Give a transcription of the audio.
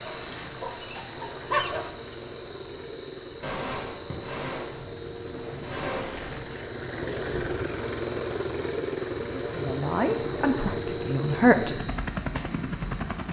Alive and practically unhurt.